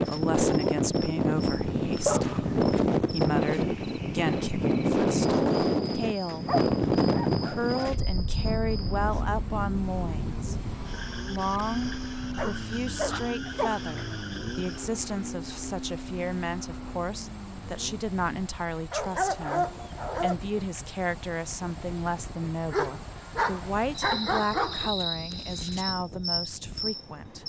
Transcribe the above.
A lesson against being over hasty, he muttered, again kicking the footstool. Tail, curled and carried well up on loins. Long, profuse straight feather. The existence of such a fear meant, of course, that she did not entirely trust him, and viewed his character as something less than noble. The white and black coloring is now the most frequent.